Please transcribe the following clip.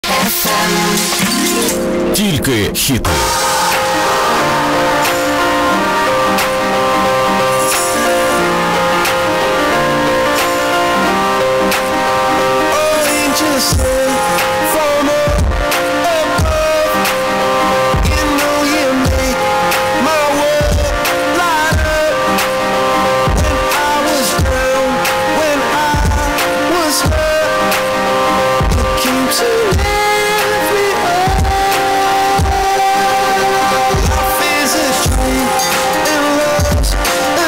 Тільки хіти.